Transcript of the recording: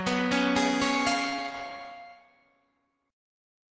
(no speech)